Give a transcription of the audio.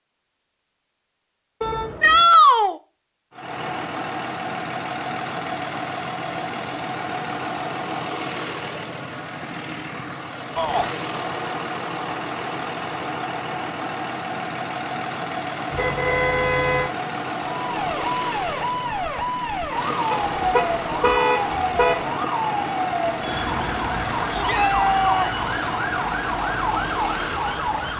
No! Oh.